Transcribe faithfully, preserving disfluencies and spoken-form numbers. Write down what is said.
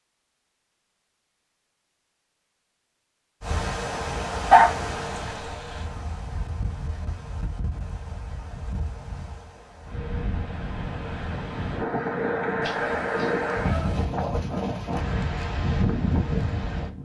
(no speech)